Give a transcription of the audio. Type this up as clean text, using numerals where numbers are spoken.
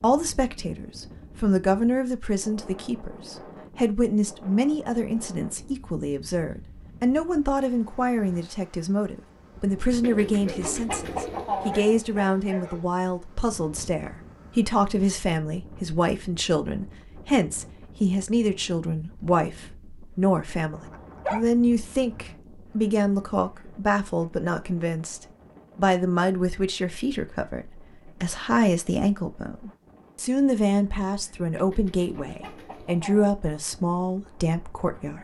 All the spectators, from the governor of the prison to the keepers, had witnessed many other incidents equally absurd, and no one thought of inquiring the detective's motive. When the prisoner regained his senses, he gazed around him with a wild, puzzled stare. He talked of his family, his wife and children. Hence, he has neither children, wife, nor family. "Then you think," began Lecoq, baffled but not convinced, "by the mud with which your feet are covered, as high as the ankle bone." Soon the van passed through an open gateway and drew up in a small, damp courtyard.